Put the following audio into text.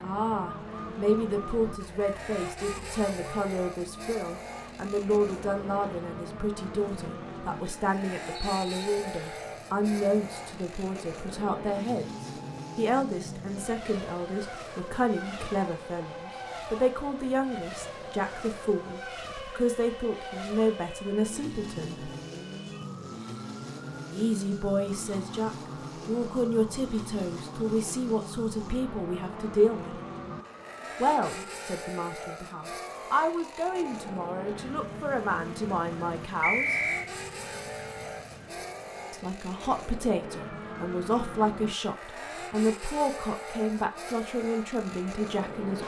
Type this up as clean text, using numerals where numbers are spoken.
Ah, maybe the porter's red face didn't turn the colour of his frill, and the Lord of Dunlavin and his pretty daughter that were standing at the parlour window, unknowns to the porter, put out their heads. The eldest and second eldest were cunning, clever fellows, but they called the youngest Jack the Fool, because they thought he was no better than a simpleton. "Easy, boys," says Jack. "Walk on your tippy-toes till we see what sort of people we have to deal with." "Well," said the master of the house, "I was going tomorrow to look for a man to mind my cows." It's like a hot potato, and was off like a shot, and the poor cock came back fluttering and trembling to Jack and his